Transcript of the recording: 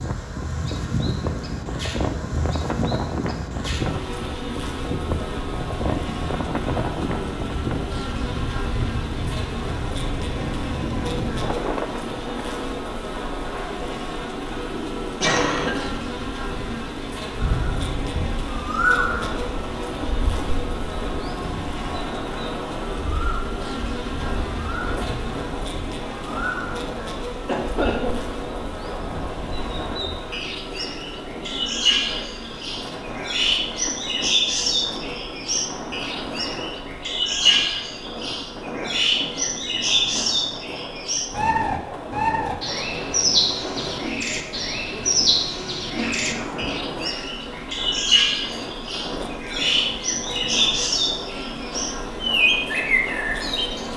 (no speech)